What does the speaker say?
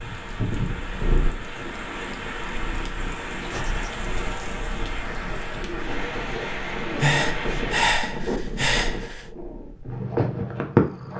(no speech)